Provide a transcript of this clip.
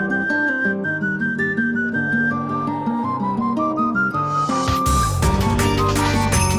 (no speech)